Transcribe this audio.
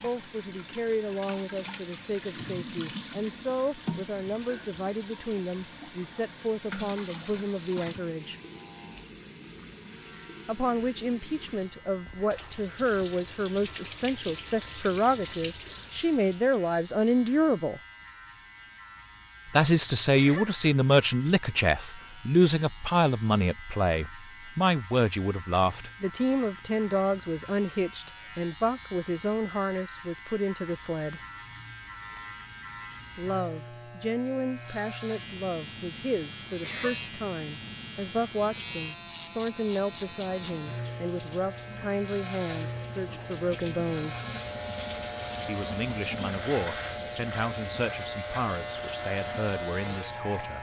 Both were to be carried along with us for the sake of safety, and so, with our numbers divided between them, we set forth upon the bosom of the anchorage. Upon which impeachment of what to her was her most essential sex prerogative, she made their lives unendurable. That is to say, you would have seen the merchant Likhachef losing a pile of money at play. My word, you would have laughed. The team of 10 dogs was unhitched, and Buck, with his own harness, was put into the sled. Love, genuine, passionate love, was his for the first time. As Buck watched them, Thornton knelt beside him, and with rough, kindly hands searched for broken bones. He was an English man of war, sent out in search of some pirates which they had heard were in this quarter.